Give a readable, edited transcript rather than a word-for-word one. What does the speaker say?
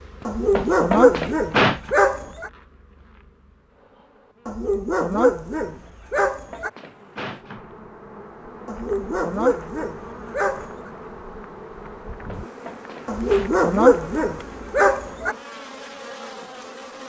Tamam. Tamam. Tamam. Tamam.